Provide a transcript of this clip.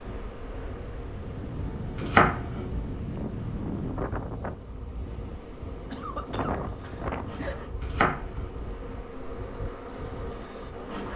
(no speech)